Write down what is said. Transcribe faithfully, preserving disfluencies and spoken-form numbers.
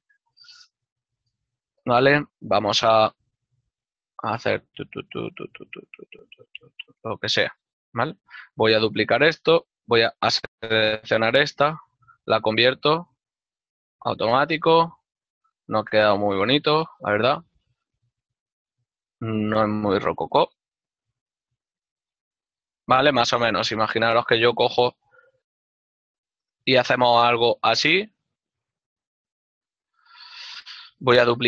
¿Vale? Vamos a hacer tu, tu, tu, tu, tu, tu, tu, tu, tu, tu, lo que sea. ¿Vale? Voy a duplicar esto, voy a seleccionar esta, la convierto, automático, no ha quedado muy bonito, la verdad. No es muy rococó. ¿Vale? Más o menos. Imaginaros que yo cojo y hacemos algo así. Voy a duplicar.